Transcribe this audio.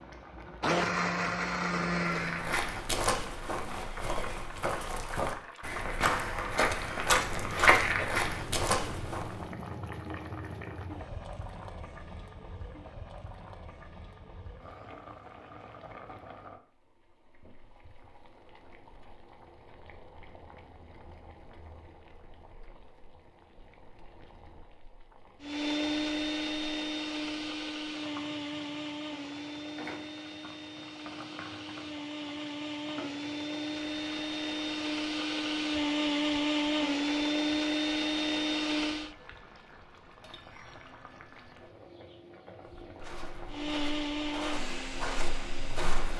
(no speech)